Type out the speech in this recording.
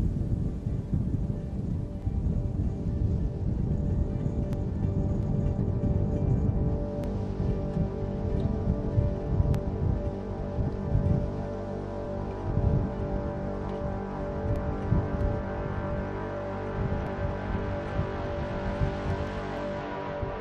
(no speech)